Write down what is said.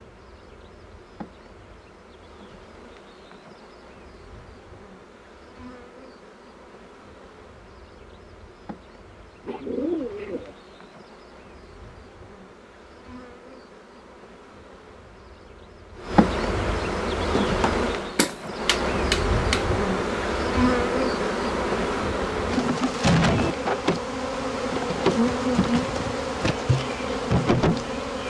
(no speech)